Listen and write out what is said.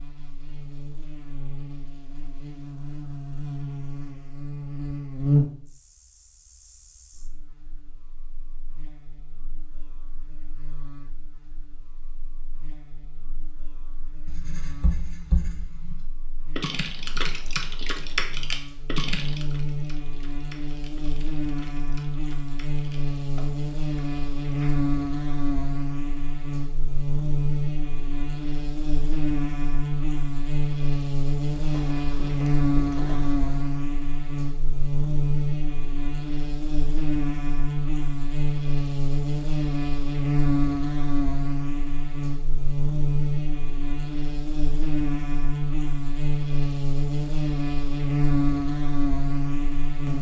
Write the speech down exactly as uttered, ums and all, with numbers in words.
(no speech)